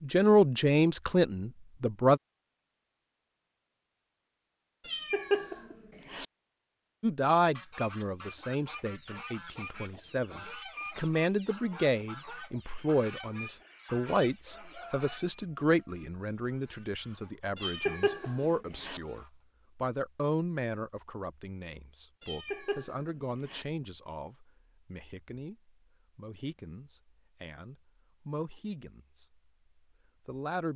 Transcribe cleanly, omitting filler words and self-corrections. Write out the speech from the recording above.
General James Clinton, the brother who died governor of the same state in 1827, commanded the brigade employed on this. The whites have assisted greatly in rendering the traditions of the Aborigines more obscure by their own manner of corrupting names. The book has undergone the changes of Mexicani, Mohicans, and Mohegans, the latter